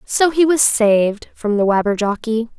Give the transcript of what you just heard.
So he was saved from the Wabberjocky.